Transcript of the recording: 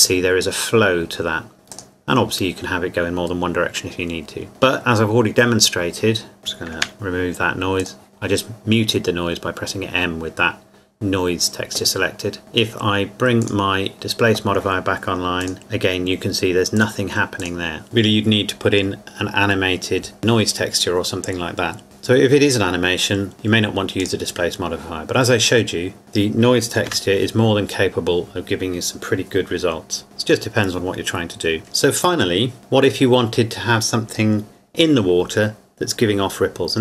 see there is a flow to that. And obviously you can have it go in more than one direction if you need to. But as I've already demonstrated, I'm just going to remove that noise. I just muted the noise by pressing M with that noise texture selected. If I bring my displace modifier back online, again you can see there's nothing happening there. Really you'd need to put in an animated noise texture or something like that. So if it is an animation, you may not want to use the displace modifier, but as I showed you, the noise texture is more than capable of giving you some pretty good results. It just depends on what you're trying to do. So finally, what if you wanted to have something in the water that's giving off ripples?